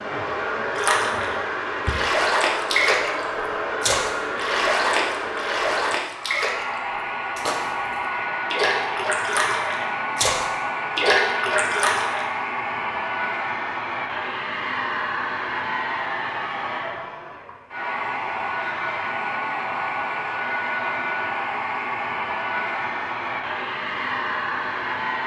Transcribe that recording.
(no speech)